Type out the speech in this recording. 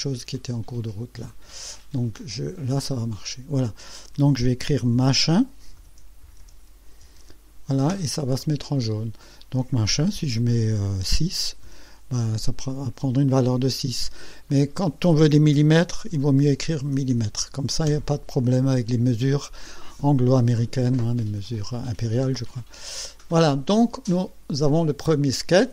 chose qui était en cours de route là. Donc là ça va marcher. Voilà. Donc je vais écrire machin. Voilà, et ça va se mettre en jaune. Donc machin, si je mets 6, ben, ça va prendre une valeur de 6. Mais quand on veut des millimètres, il vaut mieux écrire millimètres. Comme ça, il n'y a pas de problème avec les mesures anglo-américaines, hein, les mesures impériales, je crois. Voilà, donc nous avons le premier sketch.